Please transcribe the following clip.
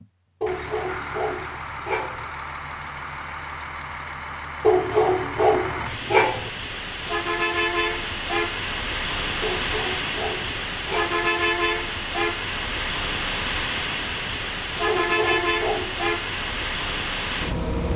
(no speech)